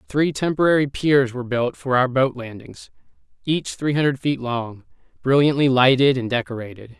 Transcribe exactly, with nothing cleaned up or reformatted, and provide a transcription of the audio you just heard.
Three temporary piers were built for our boat landings, each three hundred feet long, brilliantly lighted and decorated.